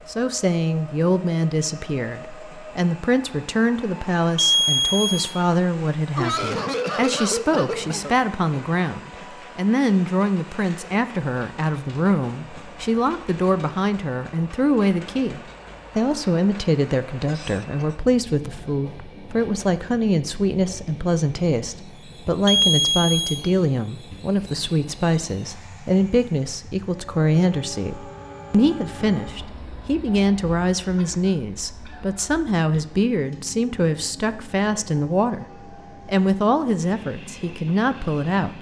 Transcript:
So saying, the old man disappeared, and the prince returned to the palace and told his father what had happened. As she spoke, she spat upon the ground, and then, drawing the prince after her out of the room, she locked the door behind her and threw away the key. They also imitated their conductor and were pleased with the food, for it was like honey in sweetness and pleasant taste, but like in its body to bdellium, one of the sweet spices, and in bigness equal to coriander seed. When he had finished, he began to rise from his knees, but somehow his beard seemed to have stuck fast in the water, and with all his efforts he could not pull it out.